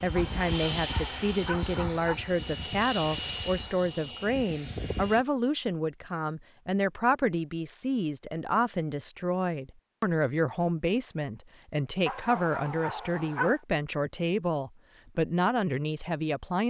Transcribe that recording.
Every time they have succeeded in getting large herds of cattle or stores of grain, a revolution would come and their property be seized and often destroyed. Corner of your home basement and take cover under a sturdy workbench or table, but not underneath heavy appliances.